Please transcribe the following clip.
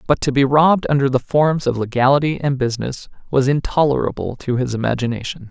But to be robbed under the forms of legality and business was intolerable to his imagination.